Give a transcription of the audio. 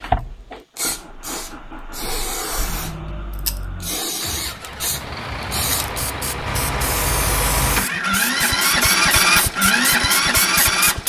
(no speech)